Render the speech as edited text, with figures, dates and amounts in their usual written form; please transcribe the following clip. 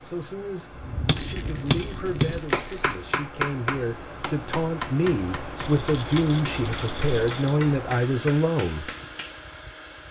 So as soon as she could leave her bed of sickness, she came here to taunt me with the doom she had prepared, knowing that I was alone.